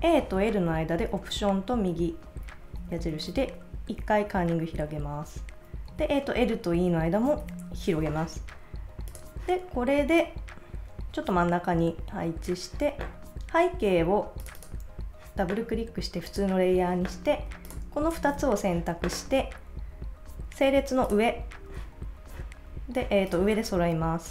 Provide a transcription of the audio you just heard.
A と L の間でオプションと右矢印で1回カーニング広げます。で A と L と E の間も広げます。でこれでちょっと真ん中に配置して背景をダブルクリックして普通のレイヤーにしてこの2つを選択して整列の上で、上で揃います。